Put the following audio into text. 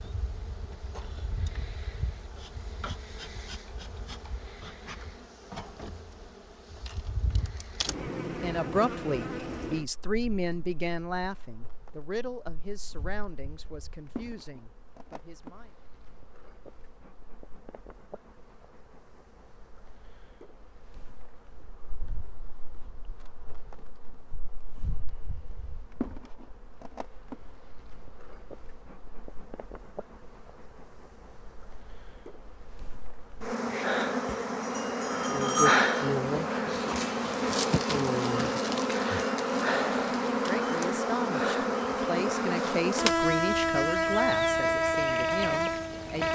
And abruptly, these three men began laughing. The riddle of his surroundings was confusing, but his mind. Greatly astonished, placed in a case of greenish colored glass, as it seemed to him,